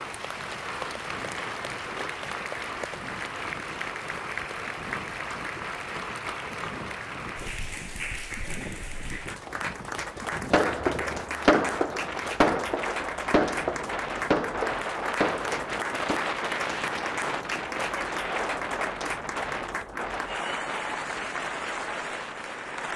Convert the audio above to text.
(no speech)